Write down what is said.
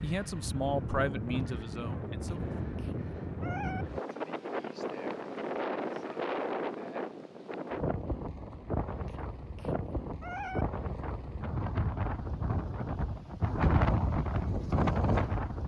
He had some small private means of his own, and so...